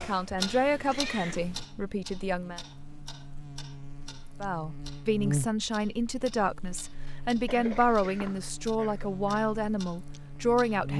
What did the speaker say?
Count Andrea Cavalcanti, repeated the young man. Bow, beaming sunshine into the darkness, and began burrowing in the straw like a wild animal, drawing out